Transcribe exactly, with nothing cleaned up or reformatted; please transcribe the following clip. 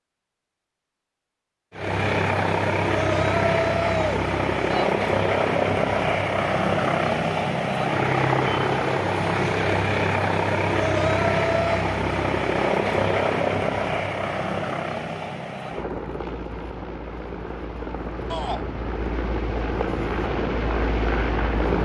(no speech)